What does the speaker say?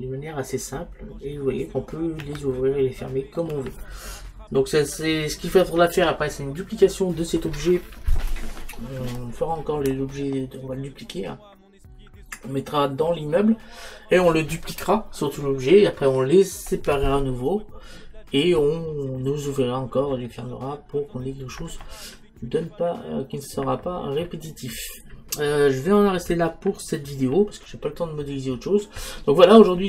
d'une manière assez simple. Et vous voyez qu'on peut les ouvrir et les fermer comme on veut. Donc c'est ce qu'il faudra faire. Après, c'est une duplication de cet objet. On fera encore l'objet, on va le dupliquer. Hein. On mettra dans l'immeuble et on le dupliquera sur tout l'objet. Après, on les séparera à nouveau et on nous ouvrira encore, on les fermera pour qu'on ait quelque chose qui ne sera pas répétitif. Je vais en rester là pour cette vidéo parce que j'ai pas le temps de modéliser autre chose. Donc voilà, aujourd'hui